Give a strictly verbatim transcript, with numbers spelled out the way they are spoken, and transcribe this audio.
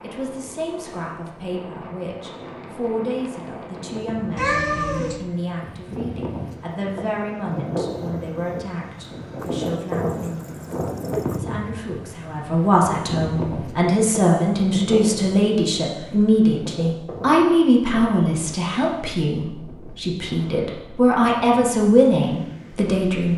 It was the same scrap of paper which, four days ago, the two young men were in the act of reading at the very moment when they were attacked by Chauvelin. Sir Andrew Ffoulkes, however, was at home, and his servant introduced her ladyship immediately. "I may be powerless to help you," she pleaded, "were I ever so willing." The daydream